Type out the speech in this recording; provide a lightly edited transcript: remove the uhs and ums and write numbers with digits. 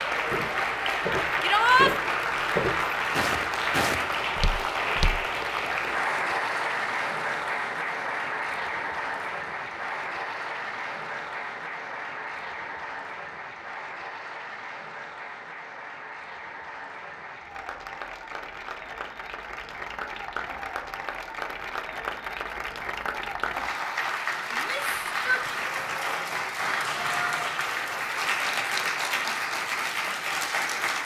Get off!